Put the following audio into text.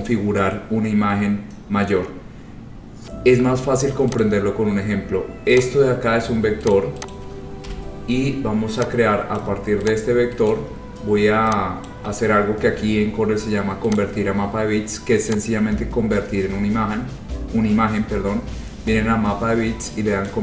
configurar una imagen mayor. Es más fácil comprenderlo con un ejemplo. Esto de acá es un vector y vamos a crear a partir de este vector, voy a hacer algo que aquí en Corel se llama convertir a mapa de bits, que es sencillamente convertir en una imagen. Vienen a mapa de bits y le dan